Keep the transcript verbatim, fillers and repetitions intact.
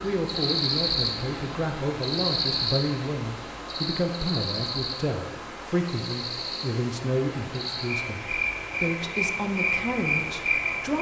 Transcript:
three or four you might meditate to grapple the largest buried world, you become paralyzed with terror, frequently evince no efforts to escape. Which is on the carriage.